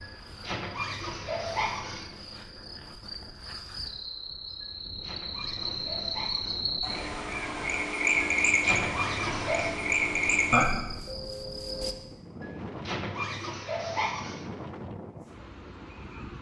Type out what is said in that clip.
(no speech)